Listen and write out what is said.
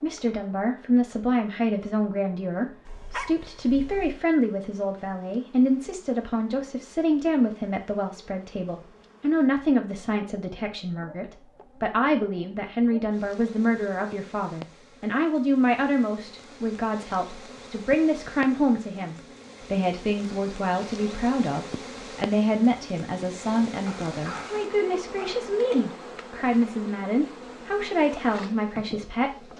Mr. Dunbar, from the sublime height of his own grandeur, stooped to be very friendly with his old valet, and insisted upon Joseph's sitting down with him at the well-spread table. "I know nothing of the science of detection, Margaret, but I believe that Henry Dunbar was the murderer of your father, and I will do my uttermost, with God's help, to bring this crime home to him." They had things worthwhile to be proud of, and they had met him as a son and brother. "My goodness gracious me!" cried Mrs. Madden. "How should I tell, my precious pet?